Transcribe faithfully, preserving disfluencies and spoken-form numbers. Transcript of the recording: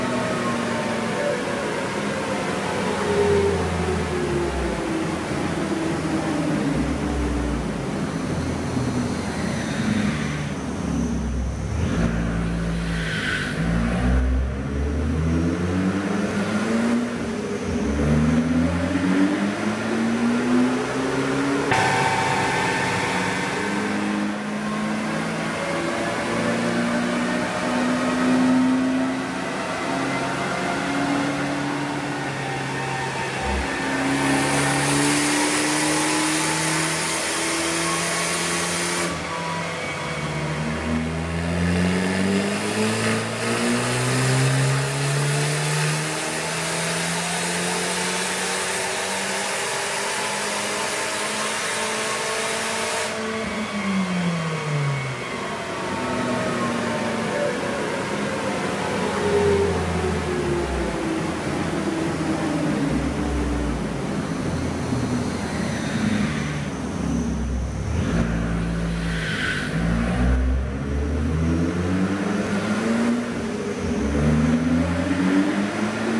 (no speech)